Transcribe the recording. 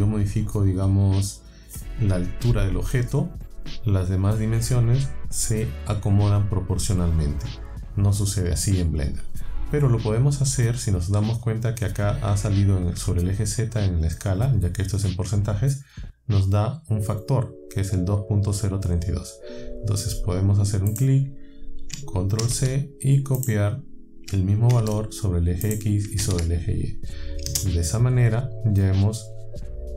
Yo modifico, digamos, la altura del objeto, las demás dimensiones se acomodan proporcionalmente. No sucede así en Blender, pero lo podemos hacer si nos damos cuenta que acá ha salido sobre el eje Z en la escala, ya que esto es en porcentajes, nos da un factor que es el 2.032. Entonces podemos hacer un clic, control C y copiar el mismo valor sobre el eje X y sobre el eje Y. De esa manera ya hemos